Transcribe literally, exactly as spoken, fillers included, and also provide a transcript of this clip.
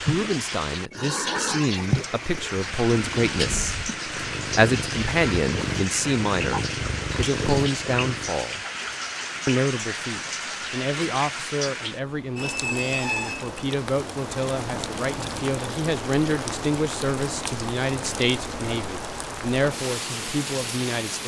To Rubinstein, this seemed a picture of Poland's greatness, as its companion, in C minor, is of Poland's downfall. A notable feat, and every officer and every enlisted man in the torpedo boat flotilla has the right to feel that he has rendered distinguished service to the United States Navy, and therefore to the people of the United States.